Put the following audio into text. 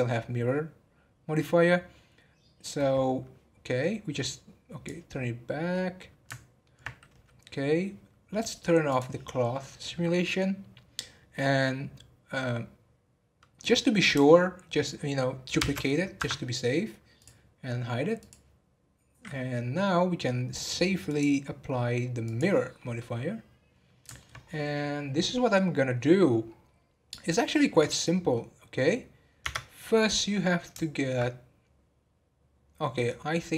still have mirror modifier. So okay, we just turn it back. Okay, let's turn off the cloth simulation, and just to be sure, just duplicate it just to be safe and hide it. And now we can safely apply the mirror modifier. And this is what I'm gonna do. It's actually quite simple. Okay, first you have to get, I think